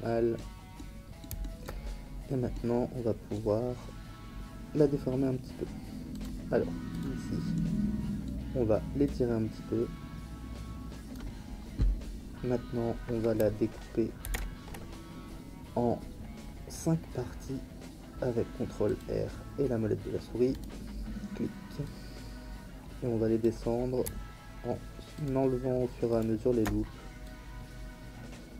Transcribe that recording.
Et maintenant on va pouvoir la déformer un petit peu. Alors ici on va l'étirer un petit peu. Maintenant on va la découper en 5 parties avec CTRL R et la molette de la souris. Clic. Et on va les descendre en enlevant au fur et à mesure les loupes.